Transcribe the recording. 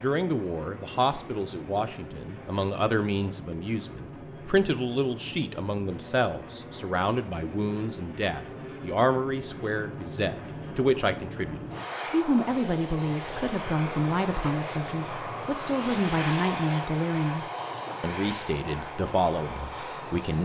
During the war, the hospitals at Washington, among other means of amusement, printed a little sheet among themselves, surrounded by wounds and death, the Armory Square Gazette, to which I contributed. He whom everybody believed could have thrown some light upon the subject was still ridden by the nightmare of delirium. And restated the following: "We can